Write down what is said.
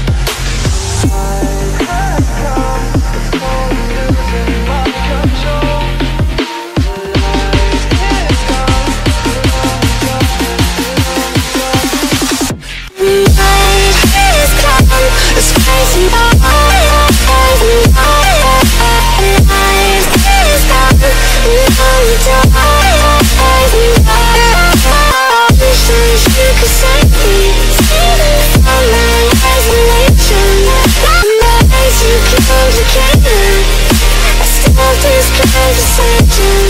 This conversation